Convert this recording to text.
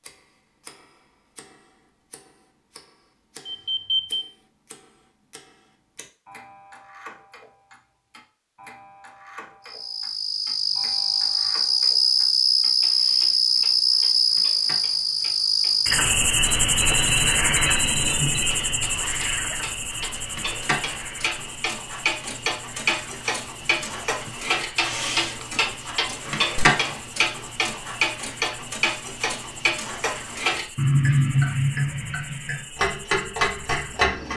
(no speech)